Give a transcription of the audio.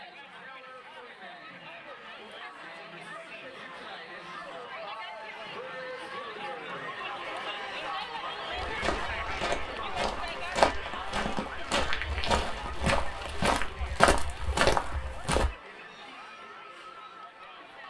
(no speech)